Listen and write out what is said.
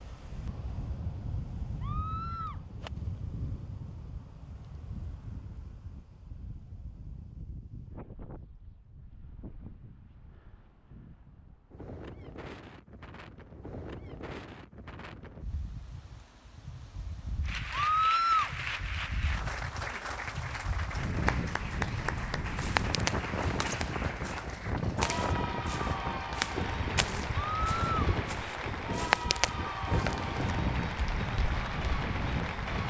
(no speech)